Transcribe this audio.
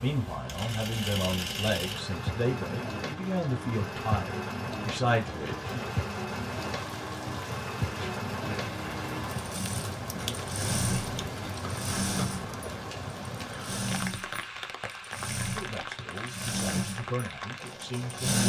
Meanwhile, having been on his legs since daybreak, he began to feel tired, besides which, burn out, it seems to me.